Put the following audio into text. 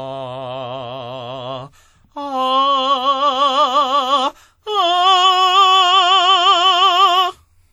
(no speech)